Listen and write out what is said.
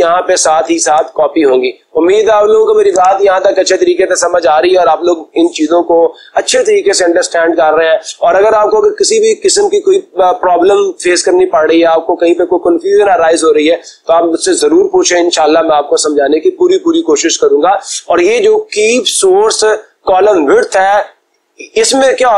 यहाँ पे साथ ही साथ कॉपी होंगी। उम्मीद है आप लोगों को मेरी बात यहाँ तक अच्छे तरीके से समझ आ रही है और आप लोग इन चीजों को अच्छे तरीके से अंडरस्टैंड कर रहे हैं। और अगर आपको किसी भी किस्म की कोई प्रॉब्लम फेस करनी पड़ रही है, आपको कहीं पे कोई कंफ्यूजन अराइज हो रही है, तो आप मुझसे जरूर पूछें। इंशाल्लाह मैं आपको समझाने की पूरी कोशिश करूंगा। और ये जो कीप सोर्स कॉलम विड्थ है, इसमें क्या